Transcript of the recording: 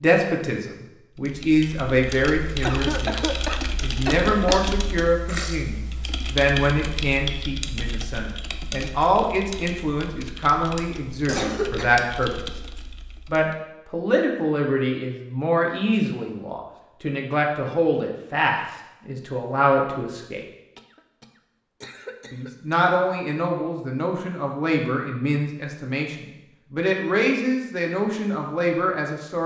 Despotism, which is of a very tender sort, is never more secure of continuing than when it can keep men asunder, and all its influence is commonly exerted for that purpose. But political liberty is more easily lost. To neglect to hold it fast is to allow it to escape. Not only ennobles the notion of labor in men's estimation, but it raises the notion of labor as a sort